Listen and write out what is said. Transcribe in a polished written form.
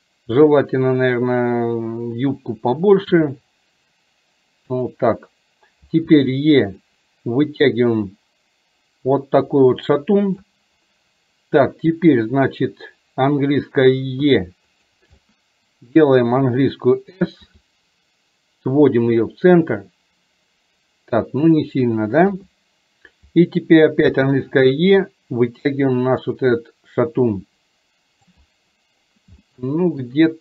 Желательно, наверное, юбку побольше. Вот так. Теперь Е вытягиваем вот такой вот шатун. Так, теперь, значит, английское Е. Делаем английскую S. Сводим ее в центр. Так, ну не сильно, да? И теперь опять английское Е. Вытягиваем наш вот этот шатун. Ну, где-то